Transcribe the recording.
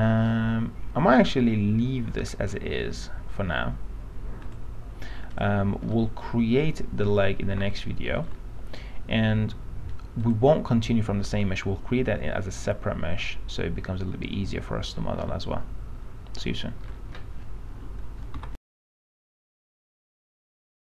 I might actually leave this as it is for now. We'll create the leg in the next video, and we won't continue from the same mesh. We'll create that as a separate mesh, so it becomes a little bit easier for us to model as well. See you soon.